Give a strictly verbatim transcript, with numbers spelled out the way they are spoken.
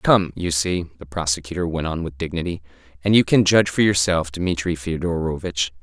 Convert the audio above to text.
Come, you see, the prosecutor went on with dignity, and you can judge for yourself, Dmitri Fyodorovitch,